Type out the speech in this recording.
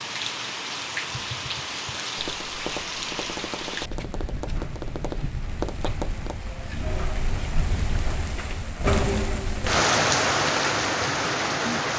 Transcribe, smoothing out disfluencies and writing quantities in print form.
(no speech)